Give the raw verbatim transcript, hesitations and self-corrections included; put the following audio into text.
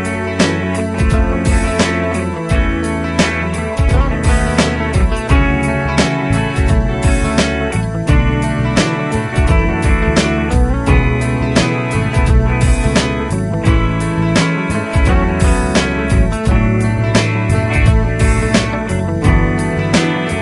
(no speech)